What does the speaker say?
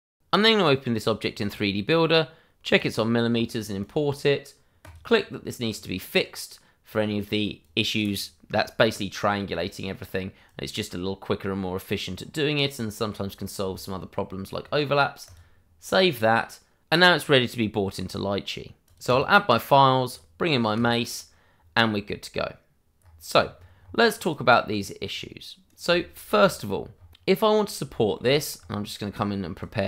I'm then going to open this object in 3D Builder, check it's on millimeters and import it, click that this needs to be fixed for any of the issues. That's basically triangulating everything. It's just a little quicker and more efficient at doing it, and sometimes can solve some other problems like overlaps. Save that, and now it's ready to be brought into Litchi. So I'll add my files, bring in my mace, and we're good to go. So let's talk about these issues. So first of all, if I want to support this, I'm just going to come in and prepare